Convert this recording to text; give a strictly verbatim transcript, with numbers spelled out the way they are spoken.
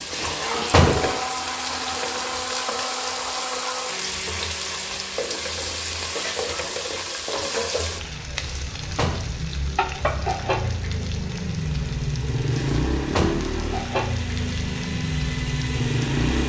(no speech)